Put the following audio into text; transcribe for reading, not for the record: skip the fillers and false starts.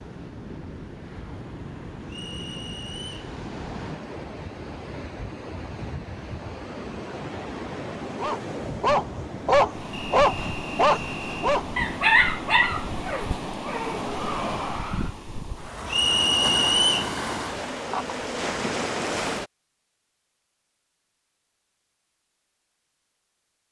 (no speech)